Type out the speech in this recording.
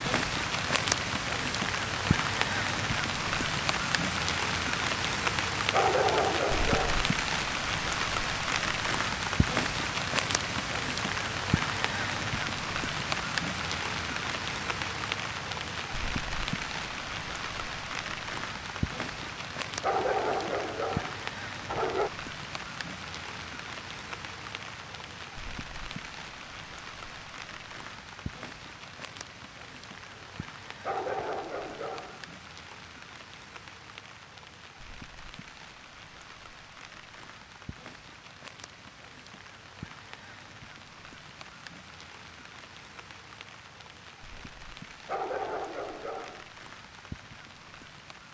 (no speech)